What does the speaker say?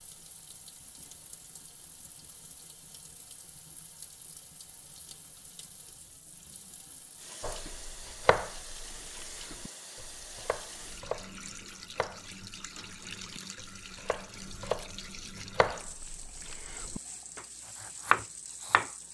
(no speech)